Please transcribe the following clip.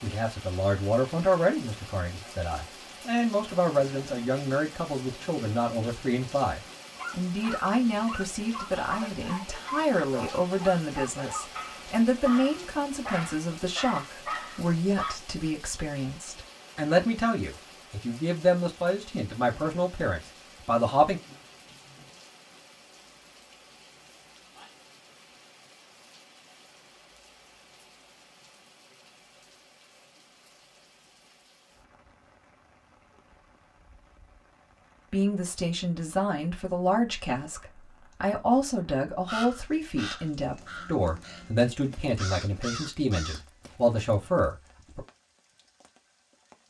We have such a large waterfront already, Mr. Carnegie, said I, and most of our residents are young married couples with children not over 3 and 5. Indeed, I now perceived that I had entirely overdone the business, and that the main consequences of the shock were yet to be experienced. And let me tell you, if you give them the slightest hint of my personal appearance, by the hopping... Being the station designed for the large cask, I also dug a hole 3 feet in depth. Door, and then stood panting like an impatient steam engine, while the chauffeur...